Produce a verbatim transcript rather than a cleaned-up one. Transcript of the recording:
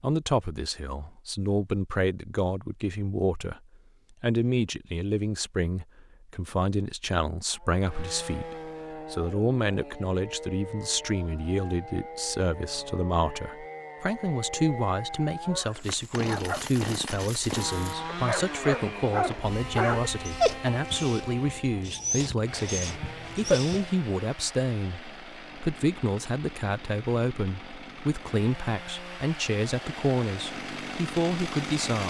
On the top of this hill, Saint Alban prayed that God would give him water, and immediately a living spring, confined in its channel, sprang up at his feet, so that all men acknowledged that even the stream had yielded its service to the martyr. Franklin was too wise to make himself disagreeable to his fellow citizens by such frequent calls upon their generosity, and absolutely refused. These legs again. If only he would abstain. But Vignoles had the card table open, with clean packs and chairs at the corners, before he could decide.